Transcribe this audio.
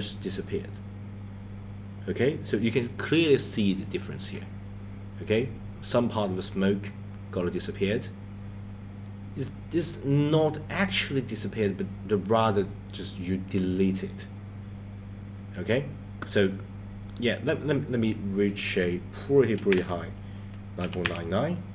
just disappeared. Okay, so you can clearly see the difference here. Okay, some part of the smoke got disappeared. This not actually disappeared, but rather just you delete it. Okay, so yeah, let me reach a pretty high 9.99.